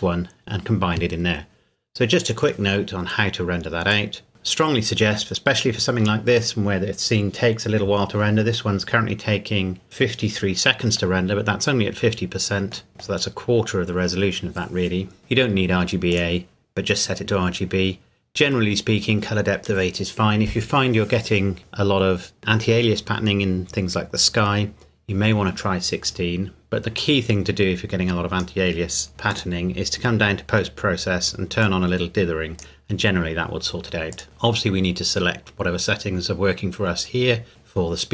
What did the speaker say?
one and combine it in there. So just a quick note on how to render that out. Strongly suggest, especially for something like this where the scene takes a little while to render. This one's currently taking 53 seconds to render, but that's only at 50%, so that's a quarter of the resolution of that really. You don't need RGBA, but just set it to RGB. Generally speaking, color depth of 8 is fine. If you find you're getting a lot of anti-alias patterning in things like the sky, you may want to try 16, but the key thing to do if you're getting a lot of anti-alias patterning is to come down to post-process and turn on a little dithering, and generally that would sort it out. Obviously we need to select whatever settings are working for us here for the speed